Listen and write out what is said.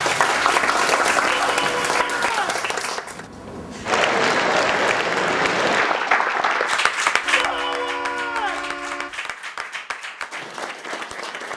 (no speech)